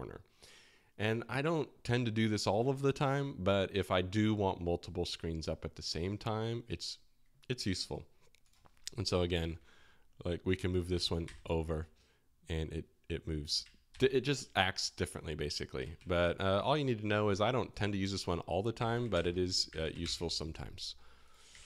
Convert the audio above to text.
corner. And I don't tend to do this all of the time, but if I do want multiple screens up at the same time, it's useful. And so again, like we can move this one over and it moves. It just acts differently basically. But all you need to know is I don't tend to use this one all the time, but it is useful sometimes.